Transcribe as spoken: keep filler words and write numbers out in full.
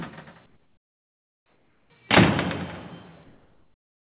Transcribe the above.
(no speech)